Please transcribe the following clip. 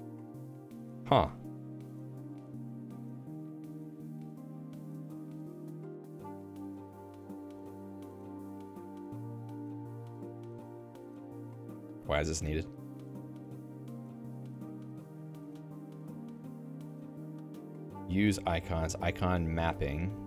Huh. Why is this needed? Use icons, icon mapping.